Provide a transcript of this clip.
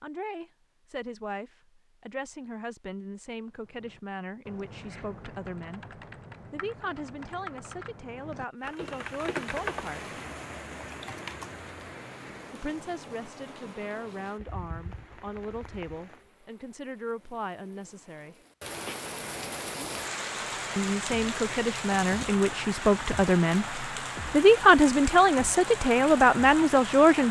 "André," said his wife, addressing her husband in the same coquettish manner in which she spoke to other men, "the Vicomte has been telling us such a tale about Mademoiselle George and Bonaparte." The princess rested her bare, round arm on a little table, and considered a reply unnecessary. In the same coquettish manner in which she spoke to other men, "The Vicomte has been telling us such a tale about Mademoiselle George and